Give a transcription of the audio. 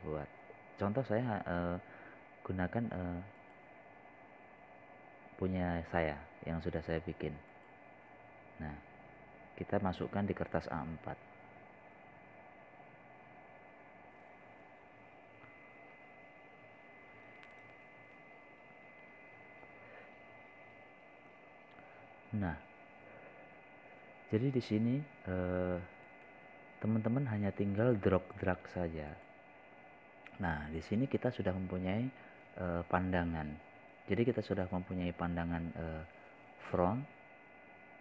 buat contoh saya gunakan punya saya yang sudah saya bikin. Nah, kita masukkan di kertas A4. Nah, jadi di sini teman-teman hanya tinggal drag saja. Nah, di sini kita sudah mempunyai pandangan. Jadi kita sudah mempunyai pandangan front,